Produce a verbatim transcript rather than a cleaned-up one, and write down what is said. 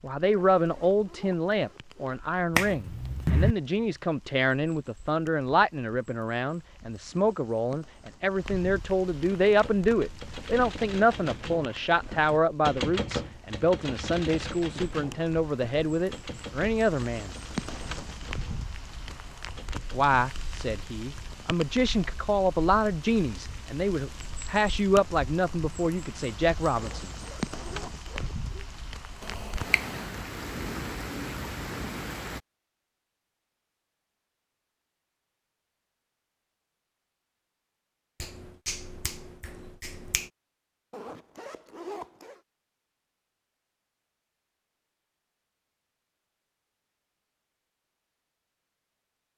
while they rub an old tin lamp or an iron ring. And then the genies come tearing in with the thunder and lightning a ripping around and the smoke a rolling, and everything they're told to do, they up and do it. They don't think nothing of pulling a shot tower up by the roots and belting a Sunday school superintendent over the head with it, or any other man. "Why," said he, "a magician could call up a lot of genies, and they would hash you up like nothing before you could say Jack Robinson."